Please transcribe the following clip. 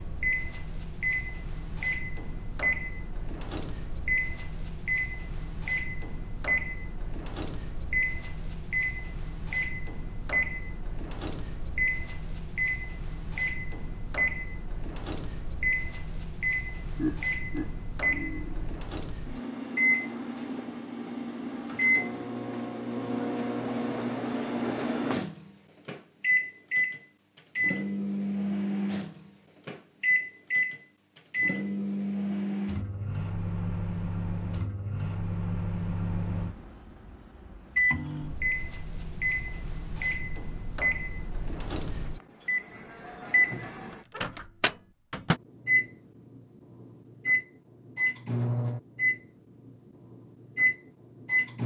(no speech)